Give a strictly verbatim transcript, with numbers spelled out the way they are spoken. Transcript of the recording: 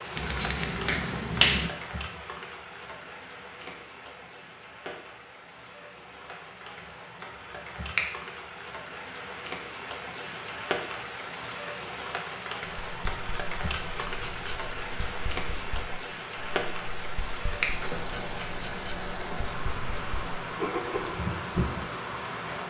(no speech)